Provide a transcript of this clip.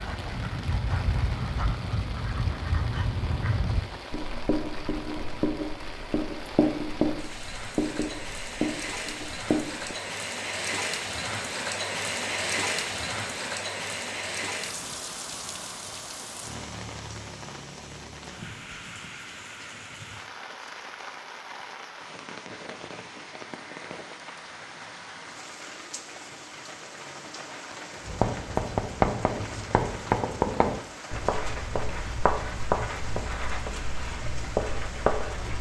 (no speech)